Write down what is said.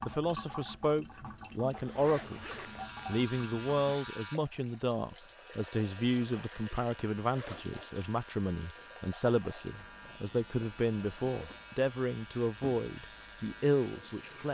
The philosopher spoke like an oracle, leaving the world as much in the dark as to his views of the comparative advantages of matrimony and celibacy as they could have been before, endeavouring to avoid the ills which